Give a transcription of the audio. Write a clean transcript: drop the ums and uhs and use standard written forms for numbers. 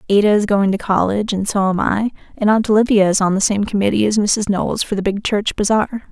Ada is going to college, and so am I, and Aunt Olivia is on the same committee as Mrs. Knowles for the big church bazaar.